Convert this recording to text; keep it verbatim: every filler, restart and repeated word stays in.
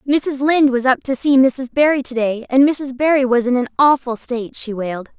Missus Lynde was up to see Missus Barry today, and Missus Barry was in an awful state, she wailed.